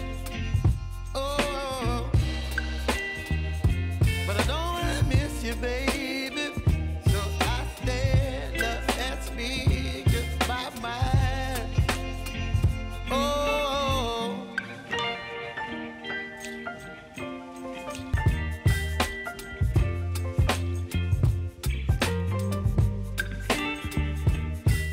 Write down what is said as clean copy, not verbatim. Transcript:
Oh, but I don't wanna miss you, baby. So I stand up and speak just my mind. Oh,